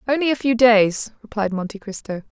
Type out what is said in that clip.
"Only a few days," replied Monte Cristo.